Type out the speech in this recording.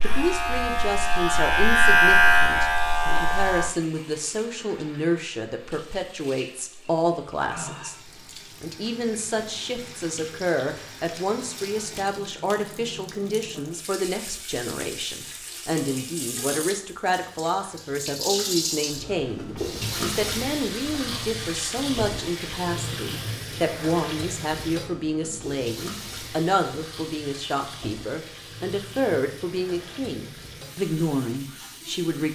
But these readjustments are insignificant in comparison with the social inertia that perpetuates all the classes. And even such shifts as occur at once re-establish artificial conditions for the next generation. And indeed, what aristocratic philosophers have always maintained is that men really differ so much in capacity that one is happier for being a slave, another for being a shopkeeper, and a third for being a king. Ignoring, she would